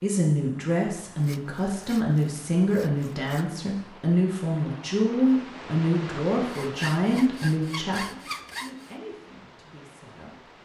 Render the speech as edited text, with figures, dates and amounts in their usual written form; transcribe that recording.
is a new dress, a new costume, a new singer, a new dancer, a new form of jewelry, a new dwarf or giant, a new chapel.